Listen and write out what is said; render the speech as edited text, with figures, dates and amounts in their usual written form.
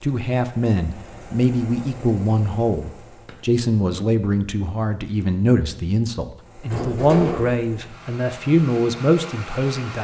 2 half men, maybe we equal 1 whole. Jason was laboring too hard to even notice the insult. Into 1 grave, and their funeral was most imposing.